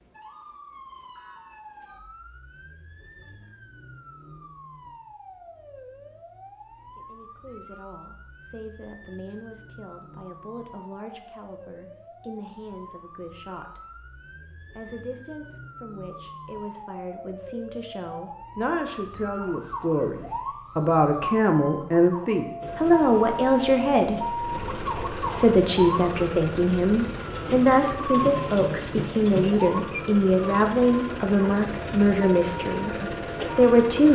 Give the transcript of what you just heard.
Any clues at all, save that the man was killed by a bullet of large caliber in the hands of a good shot, as the distance from which it was fired would seem to show. Now I should tell you a story about a camel and a thief. "Hello, what ails your head?" said the chief after thanking him, and thus Quintus Oakes became the leader in the unraveling of the murder mystery. There were two